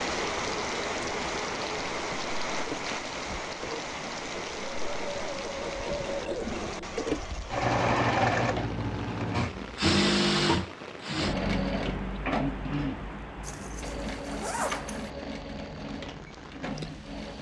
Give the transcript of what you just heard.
(no speech)